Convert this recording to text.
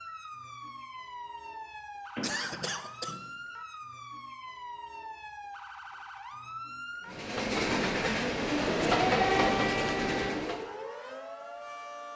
(no speech)